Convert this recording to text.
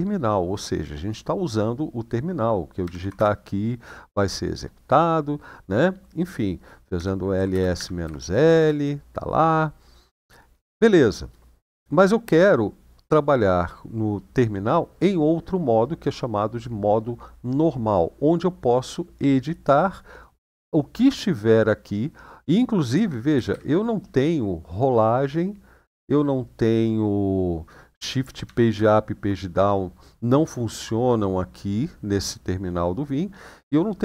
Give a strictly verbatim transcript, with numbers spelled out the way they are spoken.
terminal, ou seja, a gente está usando o terminal, que eu digitar aqui vai ser executado, né? Enfim, fazendo ls-l, tá lá. Beleza, mas eu quero trabalhar no terminal em outro modo, que é chamado de modo normal, onde eu posso editar o que estiver aqui. Inclusive, veja, eu não tenho rolagem, eu não tenho Shift Page Up e Page Down, não funcionam aqui nesse terminal do Vim, e eu não tenho